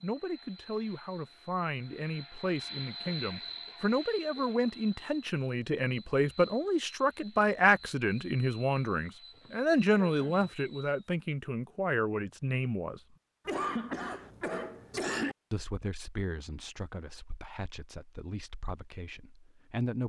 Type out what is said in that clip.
nobody could tell you how to find any place in the kingdom, for nobody ever went intentionally to any place, but only struck it by accident in his wanderings, and then generally left it without thinking to inquire what its name was. Us with their spears and struck at us with the hatchets at the least provocation, and that no